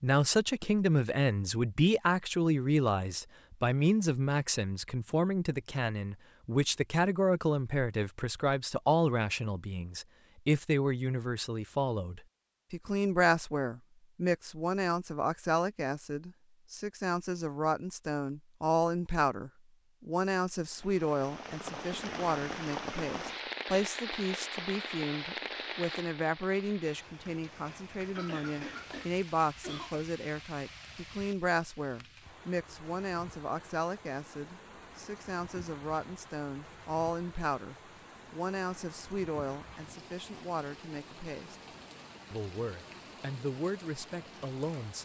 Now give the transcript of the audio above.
Now such a kingdom of ends would be actually realized by means of maxims conforming to the canon which the categorical imperative prescribes to all rational beings, if they were universally followed. To clean brassware, mix 1 ounce of oxalic acid, 6 ounces of rotten stone, all in powder, 1 ounce of sweet oil, and sufficient water to make a paste. Place the piece to be fumed with an evaporating dish containing concentrated ammonia in a box and close it airtight. To clean brassware, mix 1 ounce of oxalic acid, 6 ounces of rotten stone, all in powder, 1 ounce of sweet oil, and sufficient water to make a paste. The word, and the word respect alone